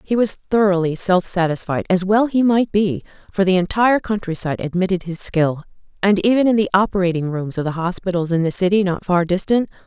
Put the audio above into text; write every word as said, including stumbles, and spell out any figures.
He was thoroughly self-satisfied, as well he might be, for the entire countryside admitted his skill. And even in the operating rooms of the hospitals in the city not far distant,